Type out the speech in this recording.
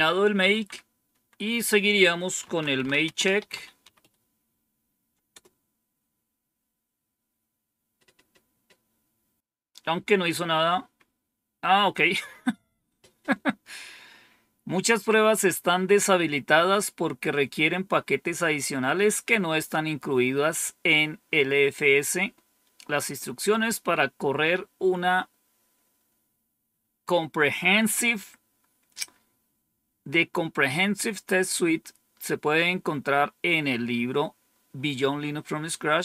el make y seguiríamos con el make check. Aunque no hizo nada. Ah, ok. Muchas pruebas están deshabilitadas porque requieren paquetes adicionales que no están incluidas en LFS. Las instrucciones para correr una Comprehensive Test Suite se pueden encontrar en el libro Beyond Linux from Scratch.